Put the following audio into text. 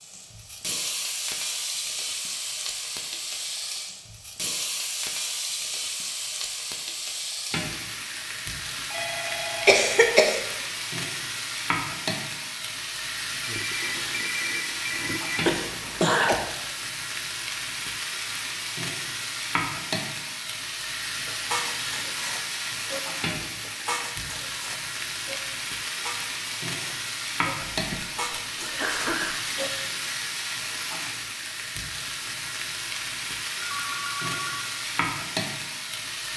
(no speech)